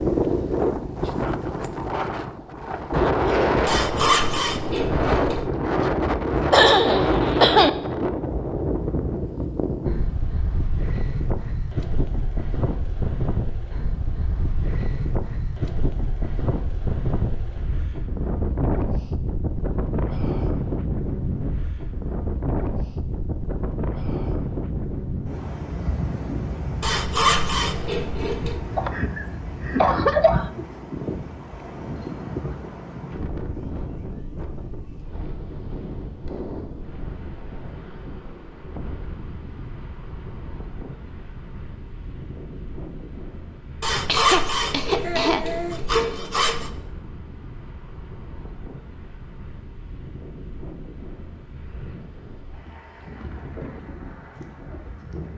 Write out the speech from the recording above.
(no speech)